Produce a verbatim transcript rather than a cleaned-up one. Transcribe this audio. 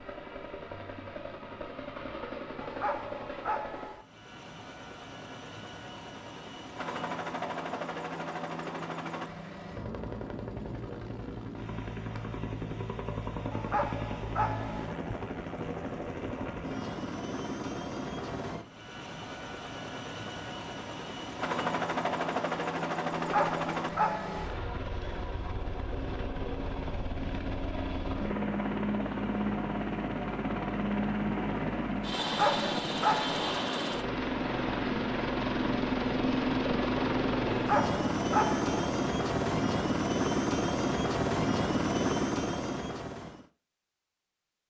(no speech)